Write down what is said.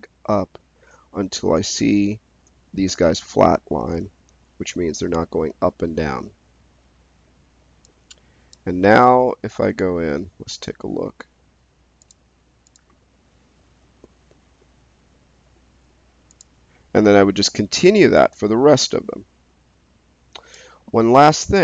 up until I see these guys flatline, which means they're not going up and down. And now if I go in, let's take a look. And then I would just continue that for the rest of them. One last thing.